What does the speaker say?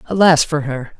Alas for her!